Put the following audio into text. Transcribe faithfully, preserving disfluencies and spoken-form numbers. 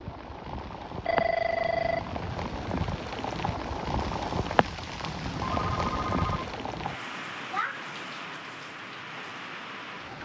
(no speech)